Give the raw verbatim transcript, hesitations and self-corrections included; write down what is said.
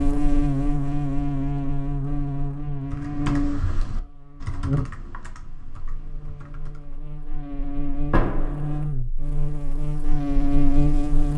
(no speech)